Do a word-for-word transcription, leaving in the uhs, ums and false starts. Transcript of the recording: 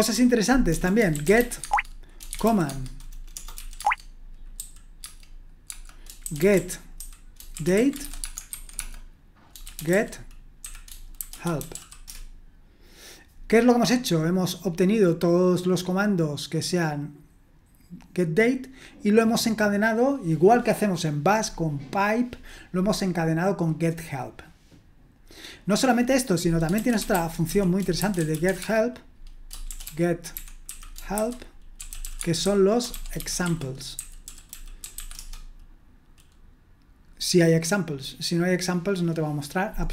Cosas interesantes también. Get command. Get date. Get help. ¿Qué es lo que hemos hecho? Hemos obtenido todos los comandos que sean getDate y lo hemos encadenado, igual que hacemos en Bash con pipe, lo hemos encadenado con getHelp. No solamente esto, sino también tienes otra función muy interesante de getHelp, getHelp, que son los examples. Si hay examples, si no hay examples no te va a mostrar absolutamente